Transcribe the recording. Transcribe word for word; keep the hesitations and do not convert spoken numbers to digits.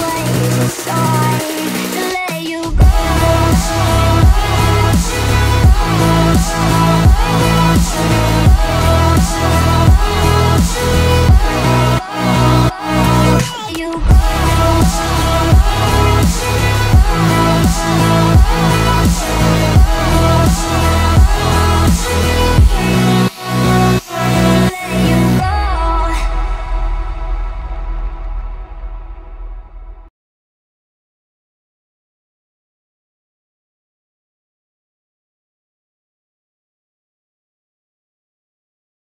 (no speech)